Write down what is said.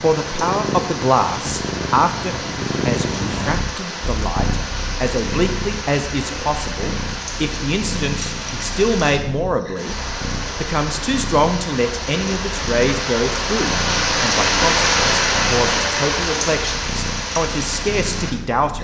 For the power of the glass, after it has refracted the light as obliquely as is possible, if the incidence is still made more oblique, becomes too strong to let any of its rays go through, and by consequence causes total reflections. Now it is scarce to be doubted